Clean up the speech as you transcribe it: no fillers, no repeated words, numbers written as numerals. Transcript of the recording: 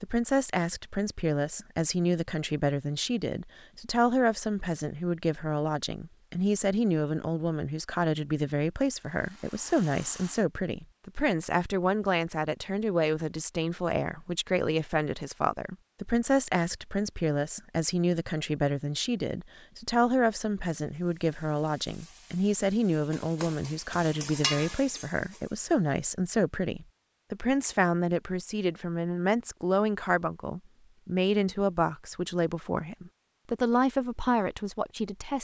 The princess asked Prince Peerless, as he knew the country better than she did, to tell her of some peasant who would give her a lodging, and he said he knew of an old woman whose cottage would be the very place for her, it was so nice and so pretty. The prince, after one glance at it, turned away with a disdainful air, which greatly offended his father. The princess asked Prince Peerless, as he knew the country better than she did, to tell her of some peasant who would give her a lodging, and he said he knew of an old woman whose cottage would be the very place for her, it was so nice and so pretty. The prince found that it proceeded from an immense glowing carbuncle, made into a box which lay before him. That the life of a pirate was what she detested